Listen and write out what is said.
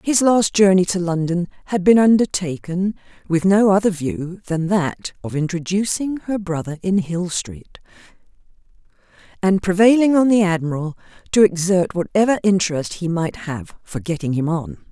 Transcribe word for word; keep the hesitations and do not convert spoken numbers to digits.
His last journey to London had been undertaken with no other view than that of introducing her brother in Hill Street, and prevailing on the Admiral to exert whatever interest he might have for getting him on.